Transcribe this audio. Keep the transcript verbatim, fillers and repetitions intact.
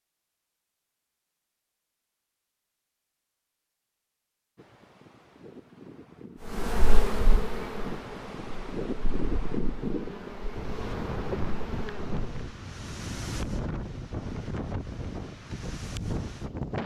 (no speech)